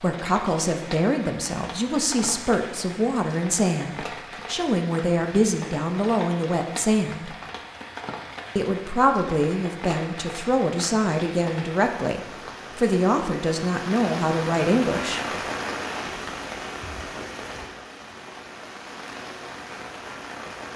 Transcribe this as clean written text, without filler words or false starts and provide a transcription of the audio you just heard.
Where cockles have buried themselves, you will see spurts of water and sand, showing where they are busy down below in the wet sand. It would probably have been to throw it aside again directly, for the author does not know how to write English.